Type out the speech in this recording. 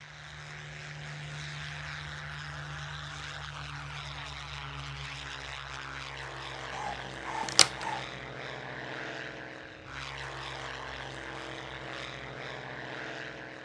(no speech)